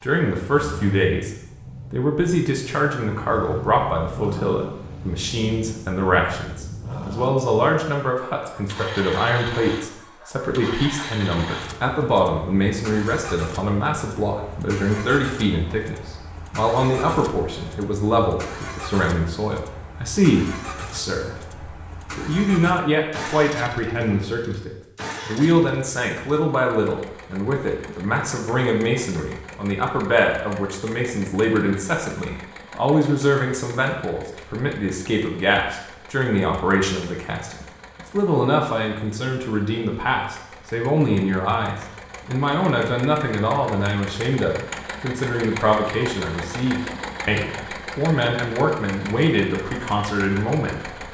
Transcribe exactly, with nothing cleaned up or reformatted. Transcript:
During the first few days, they were busy discharging the cargo brought by the flotilla, the machines and the rations, as well as a large number of huts constructed of iron plates, separately pieced and numbered. At the bottom, the masonry rested upon a massive block measuring thirty feet in thickness, while on the upper portion it was level with the surrounding soil. I see, sir, that you do not yet quite apprehend the circumstance. The wheel then sank little by little, and with it the massive ring of masonry, on the upper bed of which the masons labored incessantly, always reserving some vent holes to permit the escape of gas during the operation of the casting. It's little enough I am concerned to redeem the past, save only in your eyes. In my own I've done nothing at all that I am ashamed of, considering the provocation I received. Hey, four men and workmen waited the preconcerted moment.